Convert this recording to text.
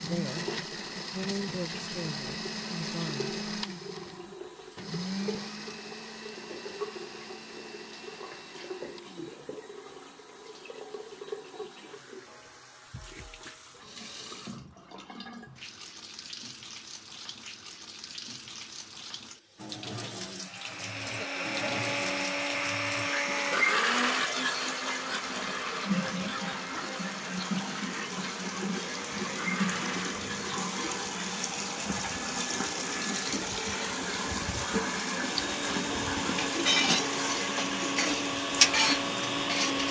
There, turning toward the stairway, was Vaughn.